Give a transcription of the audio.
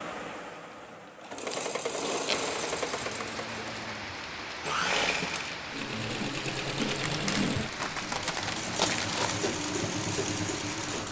(no speech)